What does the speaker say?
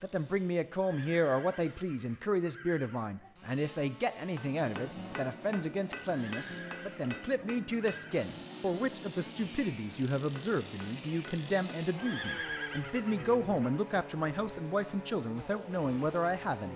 Let them bring me a comb here or what they please and curry this beard of mine. And if they get anything out of it that offends against cleanliness, let them clip me to the skin. For which of the stupidities you have observed in me do you condemn and abuse me, and bid me go home and look after my house and wife and children without knowing whether I have any?